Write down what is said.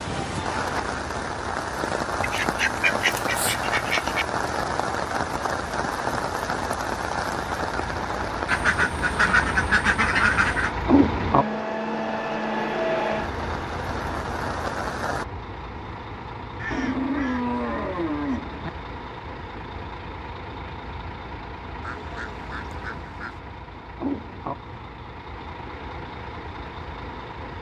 (no speech)